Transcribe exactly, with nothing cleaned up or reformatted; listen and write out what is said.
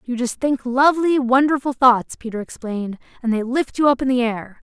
You just think lovely, wonderful thoughts, Peter explained, and they lift you up in the air.